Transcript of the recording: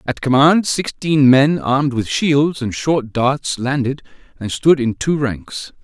At command, 16 men armed with shields and short darts landed and stood in 2 ranks.